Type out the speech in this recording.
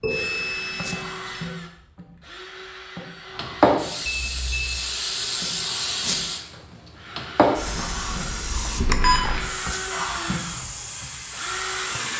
(no speech)